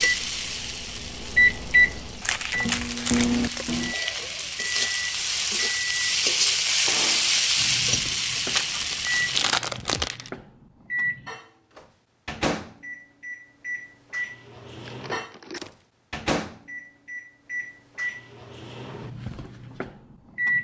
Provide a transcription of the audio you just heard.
(no speech)